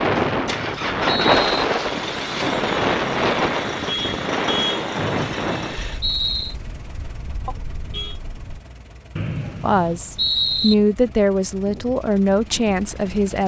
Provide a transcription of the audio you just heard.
Oz knew that there was little or no chance of his